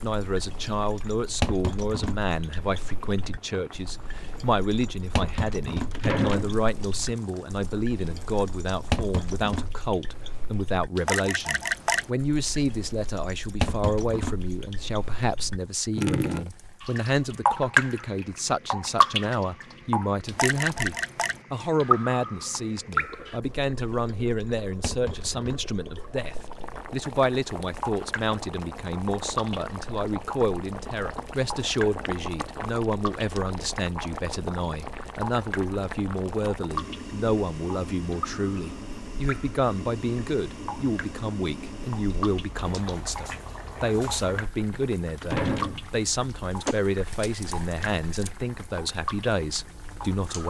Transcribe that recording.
Neither as a child, nor at school, nor as a man have I frequented churches. My religion, if I had any, had neither rite nor symbol, and I believe in a God without form, without a cult, and without revelation. When you receive this letter, I shall be far away from you, and shall perhaps never see you again. When the hands of the clock indicated such and such an hour, you might have been happy. A horrible madness seized me. I began to run here and there in search of some instrument of death. Little by little my thoughts mounted and became more sombre until I recoiled in terror. Rest assured, Brigitte, no one will ever understand you better than I. Another will love you more worthily. No one will love you more truly. You have begun by being good. You will become weak, and you will become a monster. They also have been good in their day. They sometimes bury their faces in their hands and think of those happy days. Do not await